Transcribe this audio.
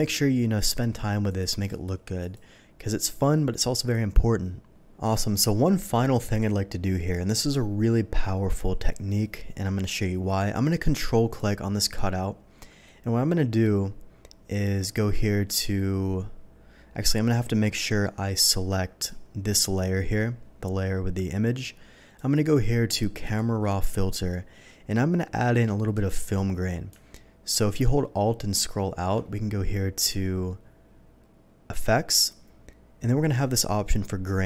Make sure you spend time with this, make it look good, because it's fun, but it's also very important. Awesome. So one final thing I'd like to do here, and this is a really powerful technique, and I'm going to show you why. I'm going to control click on this cutout, and what I'm going to do is go here to, actually I'm going to have to make sure I select this layer here, the layer with the image. I'm going to go here to camera raw filter, and I'm going to add in a little bit of film grain. So if you hold Alt and scroll out, we can go here to effects, and then we're going to have this option for grain.